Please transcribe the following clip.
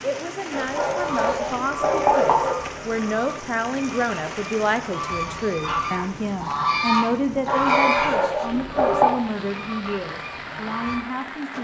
It was a nice remote bosky place where no prowling grown-up would be likely to intrude. Found him and noted that they had perched on the corpse of a murdered Hebrew, lying half concealed